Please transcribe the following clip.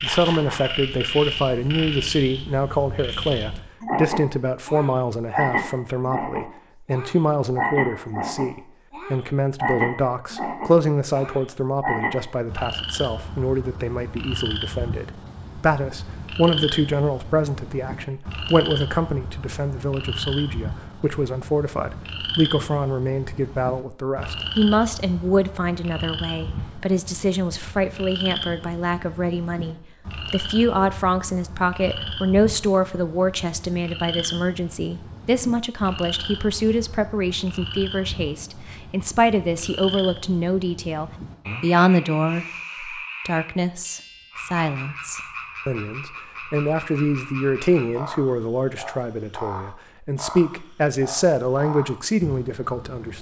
The settlement effected, they fortified anew the city, now called Heraclea, distant about 4 miles and a half from Thermopylae, and 2 miles and a quarter from the sea, and commenced building docks, closing the side towards Thermopylae just by the pass itself, in order that they might be easily defended. Battus, one of the 2 generals present at the action, went with a company to defend the village of Solygia, which was unfortified. Lycophron remained to give battle with the rest. He must and would find another way, but his decision was frightfully hampered by lack of ready money. The few odd francs in his pocket were no store for the war chest demanded by this emergency. This much accomplished, he pursued his preparations in feverish haste. In spite of this, he overlooked no detail. Beyond the door, darkness, silence. And after these the Eurytanians, who are the largest tribe in Etruria, and speak, as is said, a language exceedingly difficult to understand.